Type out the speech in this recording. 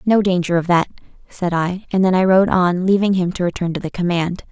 "No danger of that," said I, and then I rode on, leaving him to return to the command.